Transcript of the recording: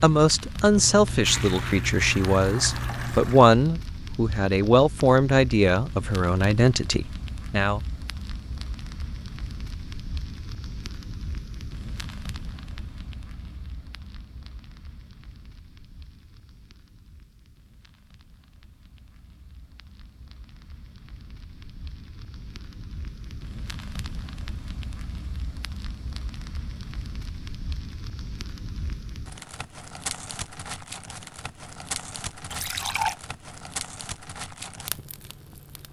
A most unselfish little creature she was, but one who had a well-formed idea of her own identity. Now,